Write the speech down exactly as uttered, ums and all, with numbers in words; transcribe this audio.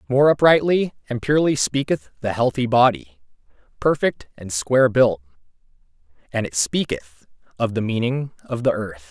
More uprightly and purely speaketh the healthy body, perfect and square built, and it speaketh of the meaning of the earth.